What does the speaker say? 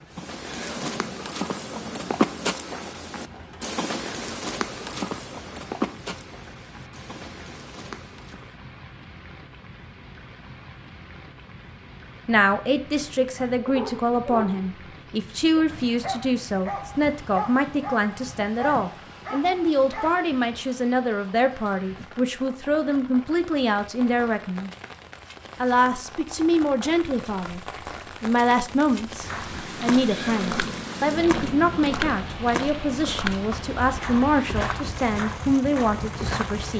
Now 8 districts had agreed to call upon him. If 2 refused to do so, Snetkov might decline to stand at all, and then the old party might choose another of their party, which would throw them completely out in their reckoning. Alas, speak to me more gently, father. In my last moments I need a friend. Levin could not make out why the opposition was to ask the marshal to stand whom they wanted to supersede.